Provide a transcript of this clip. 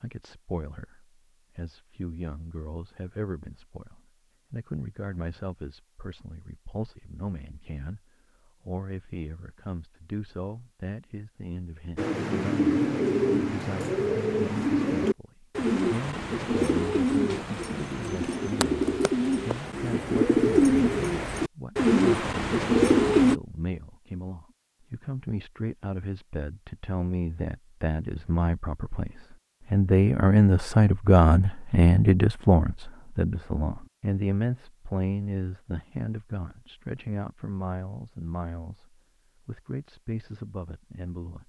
I could spoil her, as few young girls have ever been spoiled, and I couldn't regard myself as personally repulsive. No man can, or if he ever comes to do so, that is the end of him. What little male came along? You come to me straight out of his bed to tell me that that is my proper place, and they are in the sight of God, and it is Florence that is the lawn, and the immense plain is the hand of God, stretching out for miles and miles, with great spaces above it and below it.